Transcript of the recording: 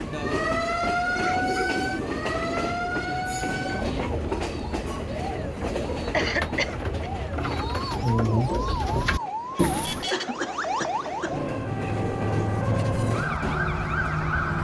(no speech)